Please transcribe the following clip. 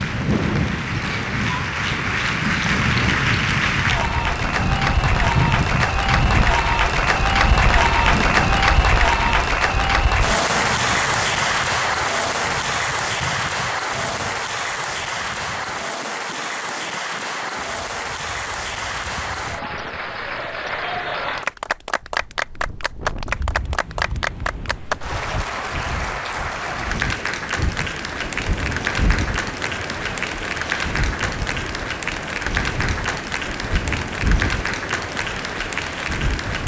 (no speech)